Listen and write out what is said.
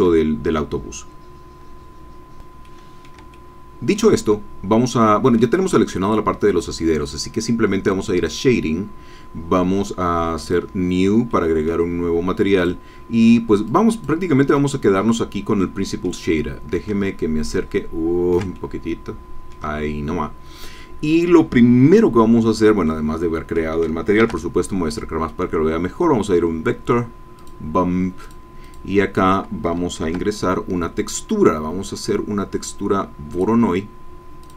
del autobús. Dicho esto, vamos a... Bueno, ya tenemos seleccionado la parte de los asideros, así que simplemente vamos a ir a Shading, vamos a hacer New para agregar un nuevo material y pues prácticamente vamos a quedarnos aquí con el Principal Shader. Déjeme que me acerque un poquitito, ahí nomás. Y lo primero que vamos a hacer, bueno, además de haber creado el material, por supuesto me voy a acercar más para que lo vea mejor, vamos a ir a un Vector, Bump, y acá vamos a ingresar una textura. Vamos a hacer una textura Voronoi